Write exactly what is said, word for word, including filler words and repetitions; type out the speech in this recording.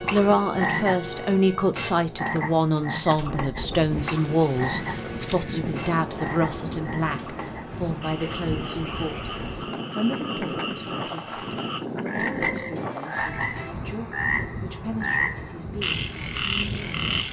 Laurent at first only caught sight of the one ensemble of stones and walls, spotted with dabs of russet and black, formed by the clothes and corpses. When the report was completed, Laurent experienced a joy which penetrated his being.